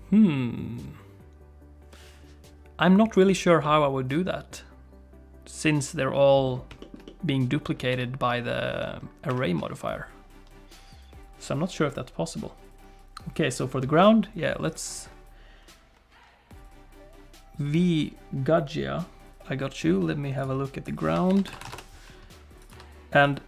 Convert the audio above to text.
I'm not really sure how I would do that, since they're all being duplicated by the array modifier. So I'm not sure if that's possible. Okay, so for the ground, yeah, let's Vgadja, I got you. Let me have a look at the ground. And